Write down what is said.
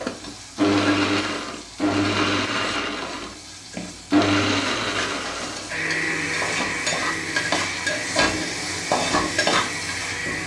(no speech)